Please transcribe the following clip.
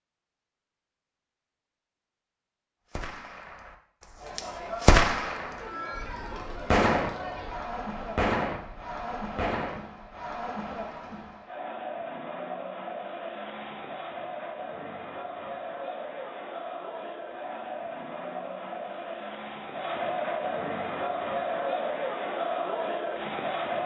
(no speech)